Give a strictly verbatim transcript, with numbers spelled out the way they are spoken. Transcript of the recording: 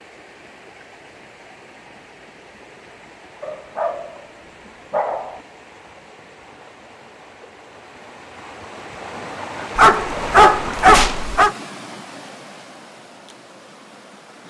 (no speech)